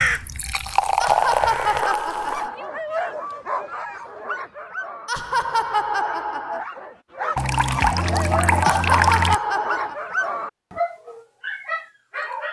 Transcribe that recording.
(no speech)